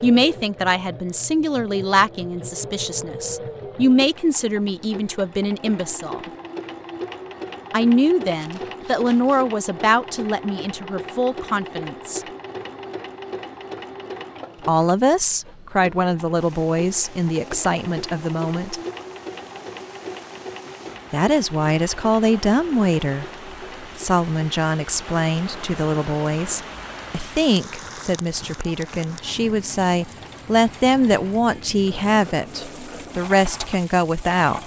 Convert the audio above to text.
You may think that I had been singularly lacking in suspiciousness. You may consider me even to have been an imbecile. I knew then that Lenora was about to let me into her full confidence. "All of us?" cried one of the little boys in the excitement of the moment. "That is why it is called a dumbwaiter," Solomon John explained to the little boys. "I think," said Mr. Peterkin, "she would say, 'Let them that want ye have it. The rest can go without.'"